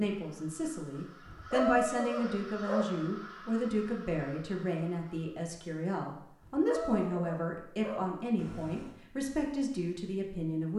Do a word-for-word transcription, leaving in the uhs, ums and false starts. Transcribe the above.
Naples and Sicily, than by sending the Duke of Anjou or the Duke of Berry to reign at the Escurial. On this point, however, if on any point, respect is due to the opinion of